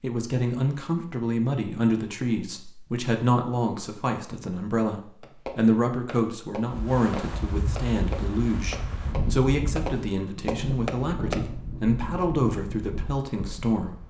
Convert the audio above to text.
It was getting uncomfortably muddy under the trees, which had not long sufficed as an umbrella, and the rubber coats were not warranted to withstand a deluge. So we accepted the invitation with alacrity and paddled over through the pelting storm